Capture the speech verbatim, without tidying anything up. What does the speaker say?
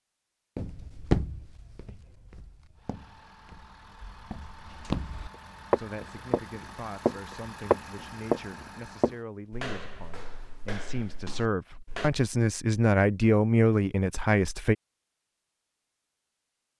So that significant thoughts are something which nature necessarily lingers upon and seems to serve. Consciousness is not ideal merely in its highest phase.